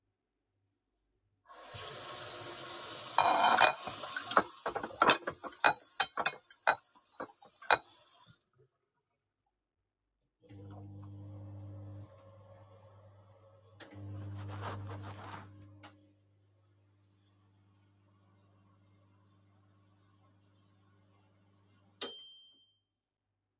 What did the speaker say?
(no speech)